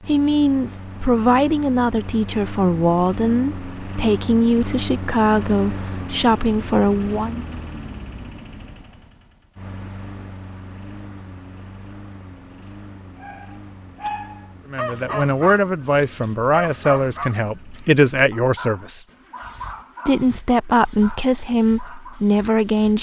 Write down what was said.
He means providing another teacher for Walden, taking you to Chicago, shopping for a one. Remember that when a word of advice from Beriah Sellers can help, it is at your service. Didn't step up and kiss him, never again